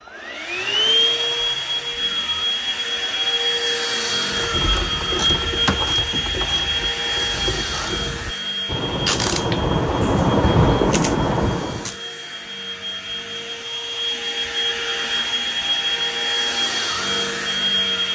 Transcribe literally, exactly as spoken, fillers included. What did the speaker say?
(no speech)